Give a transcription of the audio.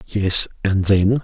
Yes, and then